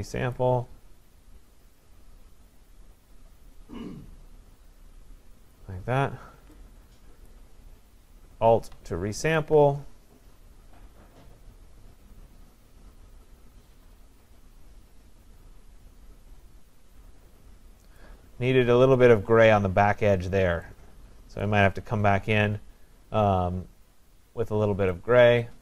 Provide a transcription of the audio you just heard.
sample. Like that. Alt to resample. Needed a little bit of gray on the back edge there. So I might have to come back in with a little bit of gray.